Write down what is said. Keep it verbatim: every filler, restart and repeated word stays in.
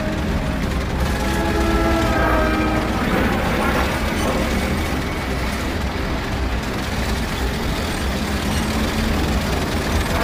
(no speech)